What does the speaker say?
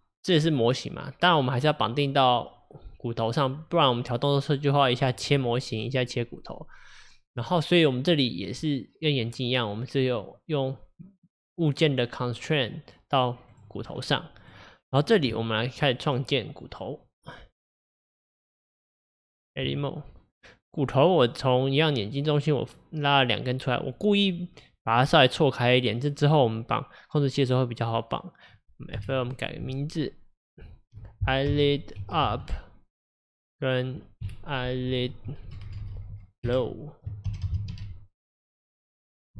这也是模型嘛，当然我们还是要绑定到骨头上，不然我们调动作设计就要一下切模型，一下切骨头。然后所以我们这里也是跟眼睛一样，我们是有用物件的 constraint 到骨头上。然后这里我们来开始创建骨头 ，Element 骨头我从一样眼睛中心我拉了2根出来，我故意把它稍微错开一点，这之后我们绑控制器的时候会比较好绑。我们改个名字 ，eyelid up 跟 eyelid low。